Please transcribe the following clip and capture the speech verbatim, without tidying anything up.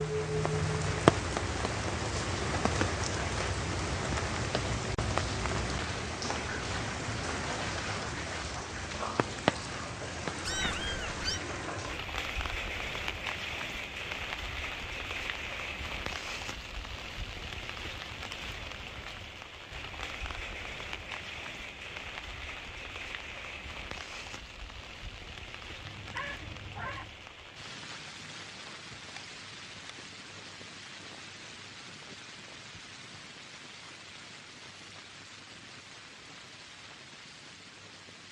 (no speech)